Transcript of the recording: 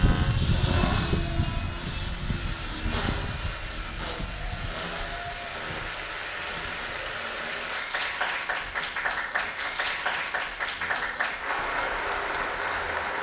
(no speech)